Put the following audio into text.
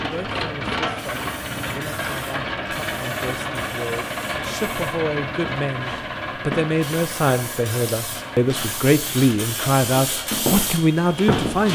Ship ahoy, good men. But they made no sign that they heard us. They this with great glee and cried out, "What can we now do to find